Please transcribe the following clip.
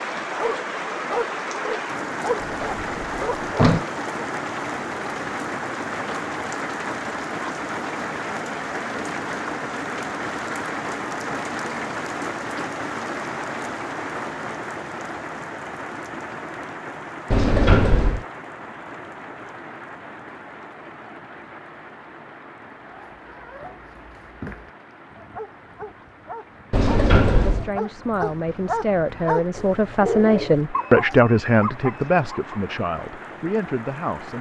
A strange smile made him stare at her in a sort of fascination. Stretched out his hand to take the basket from the child, re-entered the house and